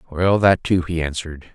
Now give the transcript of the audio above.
Well, that too, he answered.